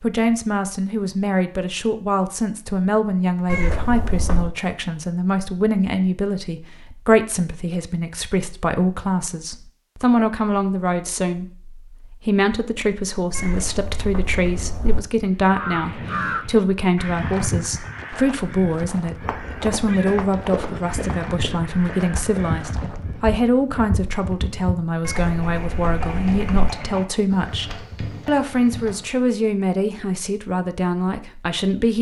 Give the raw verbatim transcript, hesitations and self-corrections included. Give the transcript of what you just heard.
For James Marsden, who was married but a short while since to a Melbourne young lady of high personal attractions and the most winning amiability, great sympathy has been expressed by all classes. Someone will come along the road soon. He mounted the trooper's horse and was slipped through the trees. It was getting dark now, till we came to our horses. Dreadful bore, isn't it? Just when we'd all rubbed off the rust of our bush life and were getting civilised. I had all kinds of trouble to tell them I was going away with Warrigal, and yet not to tell too much. Well, our friends were as true as you, Maddie, I said, rather down-like. I shouldn't be here